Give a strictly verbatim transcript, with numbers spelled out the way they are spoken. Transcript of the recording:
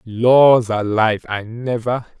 Laws are life. I never